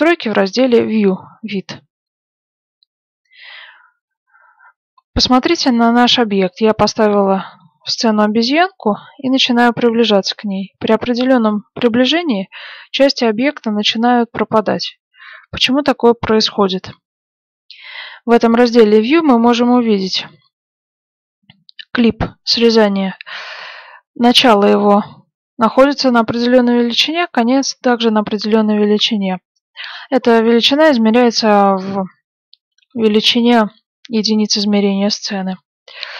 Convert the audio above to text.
настройки в разделе View, вид. Посмотрите на наш объект. Я поставила в сцену обезьянку и начинаю приближаться к ней. При определенном приближении части объекта начинают пропадать. Почему такое происходит? В этом разделе View мы можем увидеть клип срезания. Начало его находится на определенной величине, конец также на определенной величине. Эта величина измеряется в величине единиц измерения сцены.